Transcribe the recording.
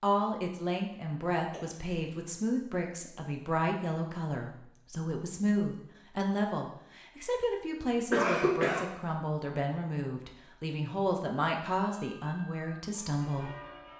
All its length and breadth was paved with smooth bricks of a bright yellow colour, so it was smooth and level, except in a few places where the bricks had crumbled or been removed, leaving holes that might cause the unwary to stumble.